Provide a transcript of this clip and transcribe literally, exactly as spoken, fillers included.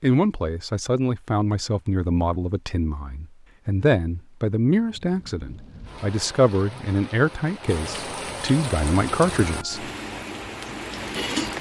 In one place, I suddenly found myself near the model of a tin mine, and then, by the merest accident, I discovered in an airtight case two dynamite cartridges.